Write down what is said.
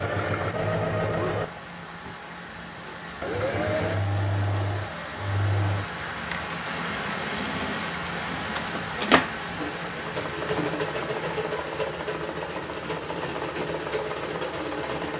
(no speech)